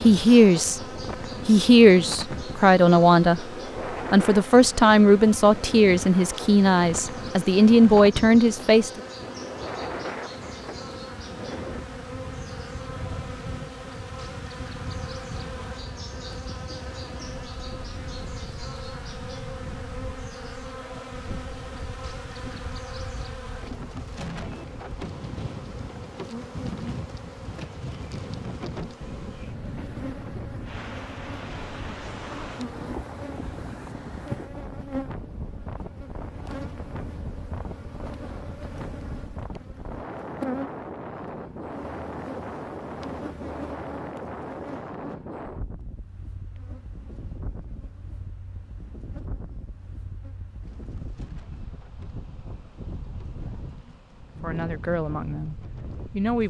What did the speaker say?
He hears! He hears! cried Onawanda. And for the first time Reuben saw tears in his keen eyes as the Indian boy turned his face to another girl among them. You know we've